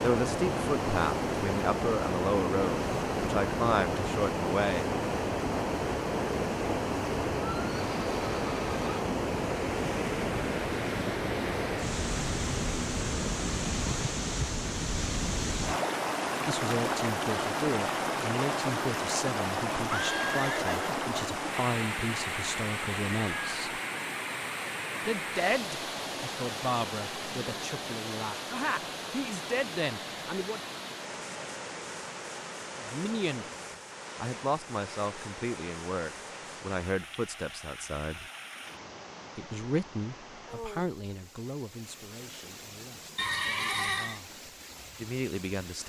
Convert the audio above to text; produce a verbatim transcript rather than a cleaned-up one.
There was a steep footpath between the upper and the lower road, which I climbed to shorten the way. This was in eighteen forty-four, and in eighteen forty-seven he published Clytie, which is a fine piece of historical romance. The dead? Echoed Barbara, with a chuckling laugh. Aha! He's dead then! And what... Minion! I had lost myself completely in work when I heard footsteps outside. It was written, apparently in a glow of inspiration, and left its He immediately began to